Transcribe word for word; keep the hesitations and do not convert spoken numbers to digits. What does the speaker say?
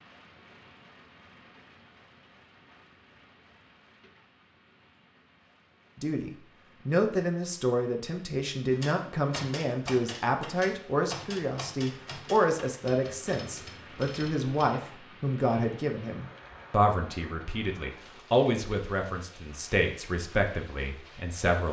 Duty. Note that in this story that temptation did not come to man through his appetite or his curiosity or his aesthetic sense, but through his wife, whom God had given him. Sovereignty repeatedly, always with reference to the states, respectively, and severally.